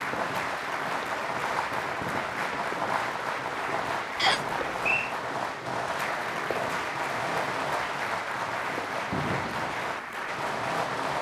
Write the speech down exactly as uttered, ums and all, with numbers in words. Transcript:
(no speech)